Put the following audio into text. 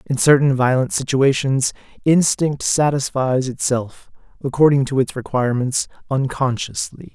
In certain violent situations, instinct satisfies itself, according to its requirements, unconsciously.